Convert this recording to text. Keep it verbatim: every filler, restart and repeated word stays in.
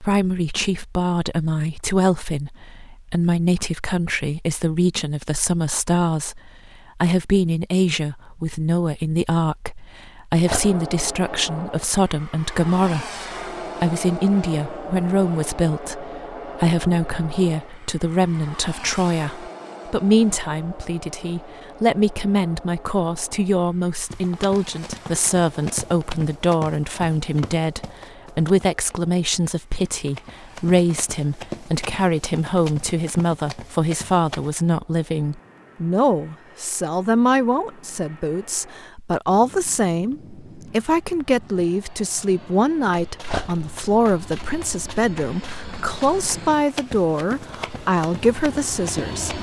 Primary chief bard am I to Elphin, and my native country is the region of the summer stars. I have been in Asia with Noah in the ark. I have seen the destruction of Sodom and Gomorrah. I was in India when Rome was built. I have now come here to the remnant of Troia. But meantime, pleaded he, let me commend my course to your most indulgent. The servants opened the door and found him dead, and with exclamations of pity raised him and carried him home to his mother, for his father was not living. No, sell them I won't, said Boots, but all the same, if I can get leave to sleep one night on the floor of the prince's bedroom, close by the door, I'll give her the scissors.